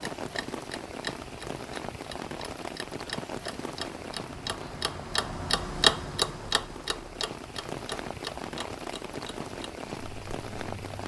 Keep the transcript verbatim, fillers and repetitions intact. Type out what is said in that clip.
(no speech)